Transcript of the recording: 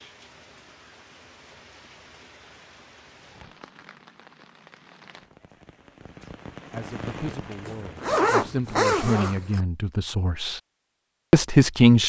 as if the physical world were simply returning again to the source. His kingship